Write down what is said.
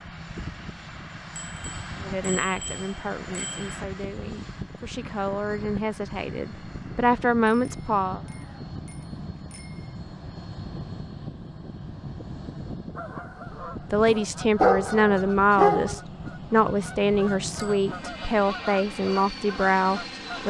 an act of impertinence in so doing, for she colored and hesitated, but after a moment's pause, the lady's temper is none of the mildest, notwithstanding her sweet, pale face and lofty brow,